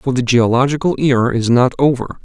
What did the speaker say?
for the geological era is not over.